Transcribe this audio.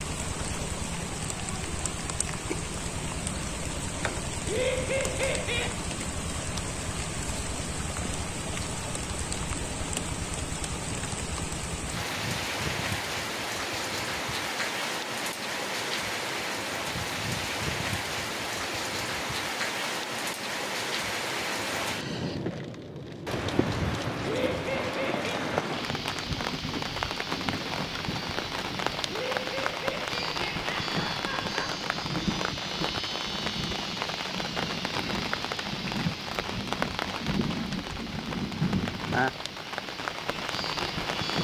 (no speech)